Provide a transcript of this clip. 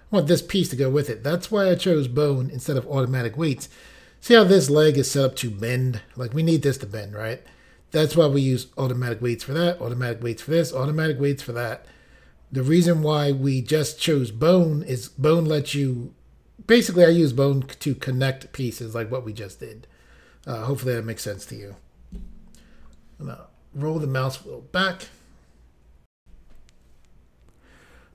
I want this piece to go with it. That's why I chose bone instead of automatic weights. See how this leg is set up to bend? Like we need this to bend, right? That's why we use automatic weights for that, automatic weights for this, automatic weights for that. The reason why we just chose bone is bone lets you, basically I use bone to connect pieces like what we just did. Hopefully that makes sense to you. I'm gonna roll the mouse wheel back.